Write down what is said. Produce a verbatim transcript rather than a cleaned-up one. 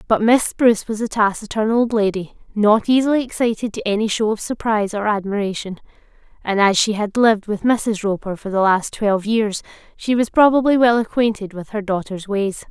But Miss Bruce was a taciturn old lady, not easily excited to any show of surprise or admiration, and as she had lived with Missus Roper for the last twelve years, she was probably well acquainted with her daughter's ways.